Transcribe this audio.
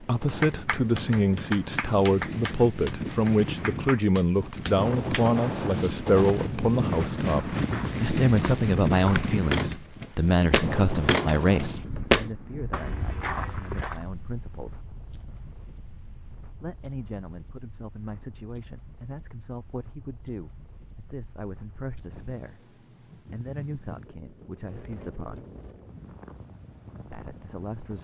Opposite to the singing seats towered the pulpit, from which the clergyman looked down upon us like a sparrow upon the housetop. I stammered something about my own feelings, the manners and customs of my race, and the fear that I had against my own principles. Let any gentleman put himself in my situation and ask himself what he would do. At this I was in fresh despair, and then a new thought came, which I seized upon. As a last resort,